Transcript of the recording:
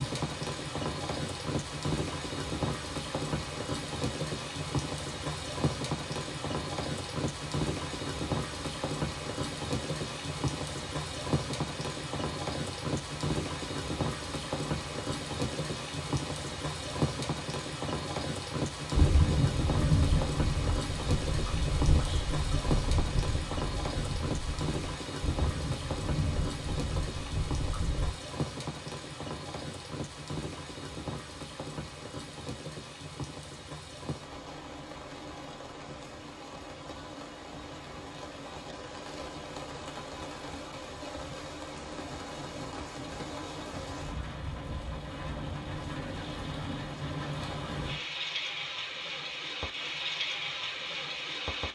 (no speech)